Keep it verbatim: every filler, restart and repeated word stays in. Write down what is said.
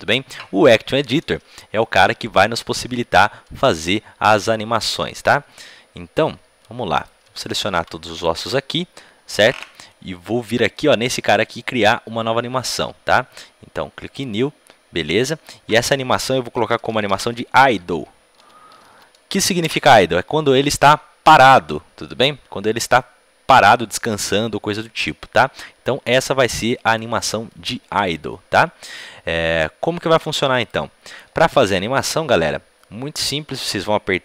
Tudo bem? O Action Editor é o cara que vai nos possibilitar fazer as animações, tá? Então, vamos lá. Vou selecionar todos os ossos aqui, certo? E vou vir aqui, ó, nesse cara aqui, criar uma nova animação, tá? Então, clique em New, beleza? E essa animação eu vou colocar como animação de idle. O que significa idle? É quando ele está parado, tudo bem? Quando ele está parado, descansando, coisa do tipo, tá? Então, essa vai ser a animação de idle, tá? É, como que vai funcionar, então? Para fazer a animação, galera, muito simples, vocês vão